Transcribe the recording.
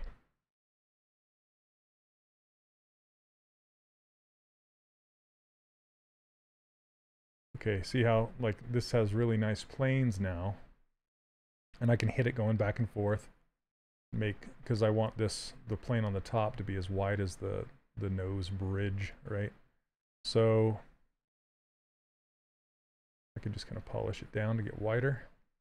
Okay, see how like this has really nice planes now, and I can hit it going back and forth, because I want the plane on the top to be as wide as the nose bridge, right? So I can just kind of polish it down to get wider.